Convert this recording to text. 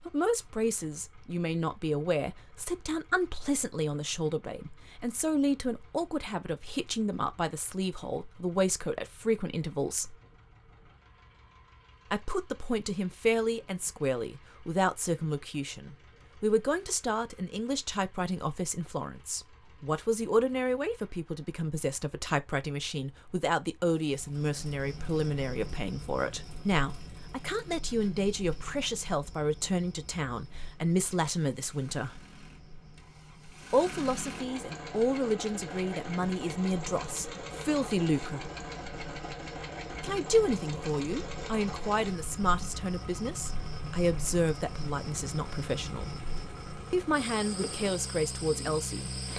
But most braces, you may not be aware, slip down unpleasantly on the shoulder blade, and so lead to an awkward habit of hitching them up by the sleeve hole of the waistcoat at frequent intervals. I put the point to him fairly and squarely, without circumlocution. We were going to start an English typewriting office in Florence. What was the ordinary way for people to become possessed of a typewriting machine without the odious and mercenary preliminary of paying for it? Now, I can't let you endanger your precious health by returning to town and Miss Latimer this winter. All philosophies and all religions agree that money is mere dross, filthy lucre. Can I do anything for you? I inquired in the smartest tone of business. I observed that politeness is not professional. I waved my hand with careless grace towards Elsie,